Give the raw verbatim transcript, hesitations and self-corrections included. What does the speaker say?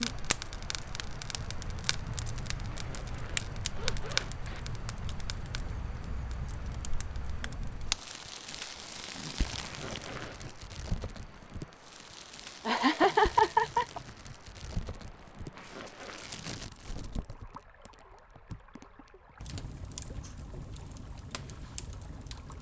(no speech)